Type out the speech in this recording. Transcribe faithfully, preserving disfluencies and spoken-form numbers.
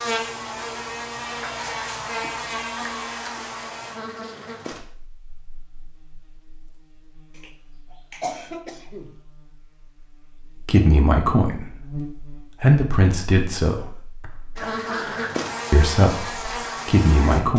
Give me my coin. And the prince did so. Yourself, give me my coin.